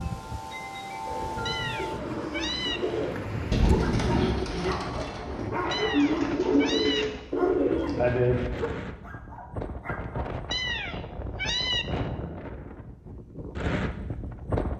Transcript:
Hi, babe.